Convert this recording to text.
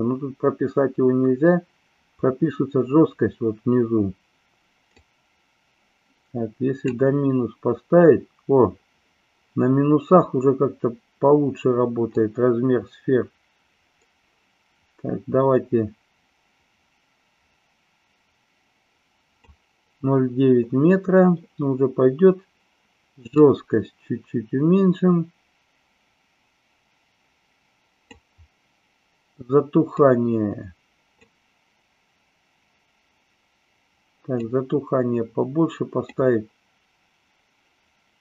Но тут прописать его нельзя. Пропишется жесткость вот внизу. Так, если до минус поставить, о, на минусах уже как-то получше работает размер сфер. Так, давайте 0,9 метра, уже пойдет. Жесткость чуть-чуть уменьшим. Затухание. Так, затухание побольше поставить.